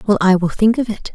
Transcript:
Well, I will think of it.